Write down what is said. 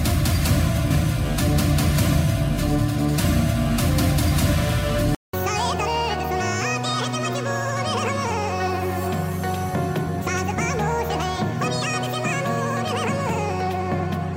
(no speech)